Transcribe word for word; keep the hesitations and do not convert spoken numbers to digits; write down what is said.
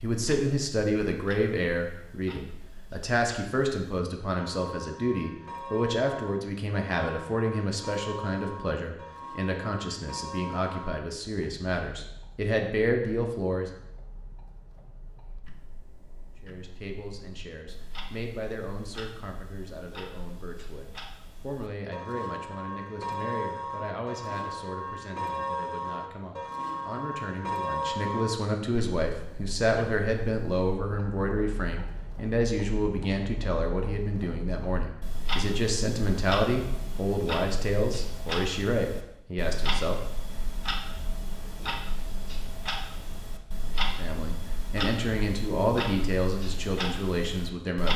He would sit in his study with a grave air, reading, a task he first imposed upon himself as a duty, but which afterwards became a habit, affording him a special kind of pleasure and a consciousness of being occupied with serious matters. It had bare deal floors, chairs, tables, and chairs, made by their own serf carpenters out of their own birch wood. Formerly, I very much wanted Nicholas to marry her, but I always had a sort of presentiment that it would not come off. On returning to lunch, Nicholas went up to his wife, who sat with her head bent low over her embroidery frame, and as usual began to tell her what he had been doing that morning. Is it just sentimentality, old wives' tales, or is she right? He asked himself. Family, and entering into all the details of his children's relations with their mother.